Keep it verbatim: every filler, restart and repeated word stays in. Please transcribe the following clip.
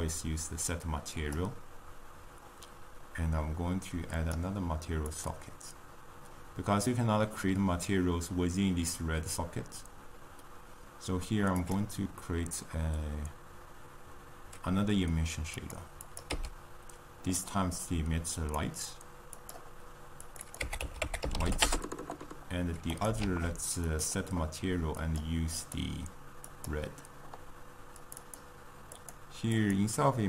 Let's use the set material, and I'm going to add another material socket. Because you cannot create materials within this red socket, so here I'm going to create a, another emission shader. This time the emitter light, white, and the other let's uh, set material and use the red. Here inside of